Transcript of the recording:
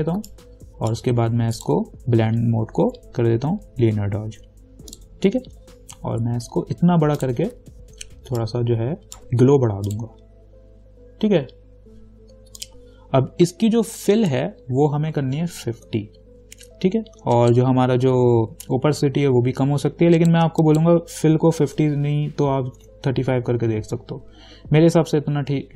देता हूँ और उसके बाद मैं इसको ब्लेंड मोड को कर देता हूँ लीनियर डॉज। ठीक है, और मैं इसको इतना बड़ा करके थोड़ा सा जो है ग्लो बढ़ा दूंगा। ठीक है, अब इसकी जो फिल है वो हमें करनी है 50। ठीक है, और जो हमारा जो ओपेसिटी है वो भी कम हो सकती है, लेकिन मैं आपको बोलूँगा फिल को 50 नहीं तो आप 35 करके देख सकते हो। मेरे हिसाब से इतना ठीक